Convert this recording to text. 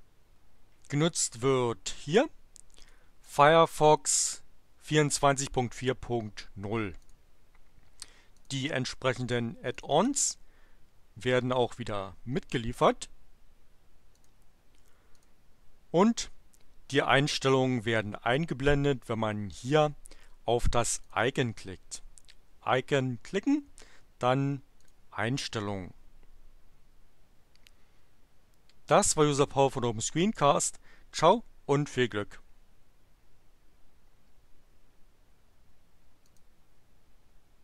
Genutzt wird hier Firefox 24.4.0. Die entsprechenden Add-ons werden auch wieder mitgeliefert und die Einstellungen werden eingeblendet, wenn man hier auf das Icon klickt. Icon klicken, dann Einstellungen. Das war User Power von Open Screencast. Ciao und viel Glück!